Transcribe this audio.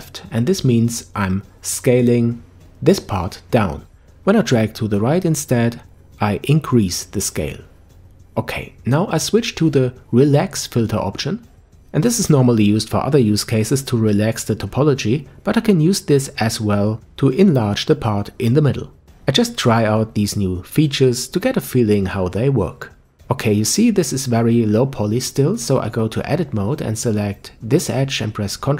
left, and this means I'm scaling this part down. When I drag to the right instead, I increase the scale. Okay, now I switch to the Relax filter option, and this is normally used for other use cases to relax the topology, but I can use this as well to enlarge the part in the middle. I just try out these new features to get a feeling how they work. Okay, you see this is very low poly still, so I go to edit mode and select this edge and press Ctrl